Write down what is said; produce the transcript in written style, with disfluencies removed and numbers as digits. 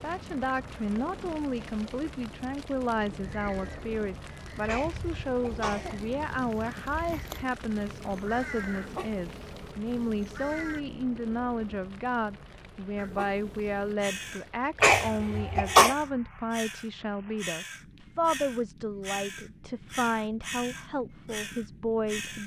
Such a doctrine not only completely tranquilizes our spirit, but also shows us where our highest happiness or blessedness is, namely solely in the knowledge of God, whereby we are led to act only as love and piety shall bid us. Father was delighted to find how helpful his boys had